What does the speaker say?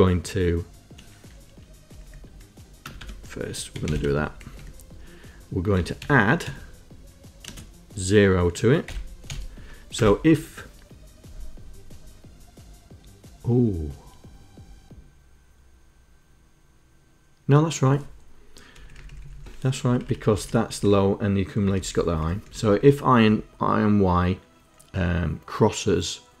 going to do that. We're going to add 0 to it. So if, oh, no, that's right. That's right, because that's the low and the accumulator's got the high. So if I and Y crosses